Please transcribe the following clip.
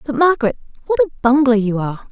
But Margaret, what a bungler you are.